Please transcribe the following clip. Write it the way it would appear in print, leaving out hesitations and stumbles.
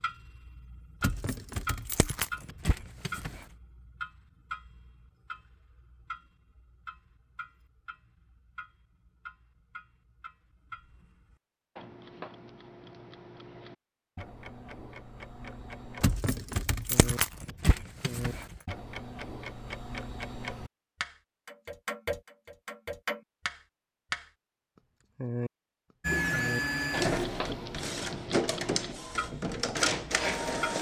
(no speech)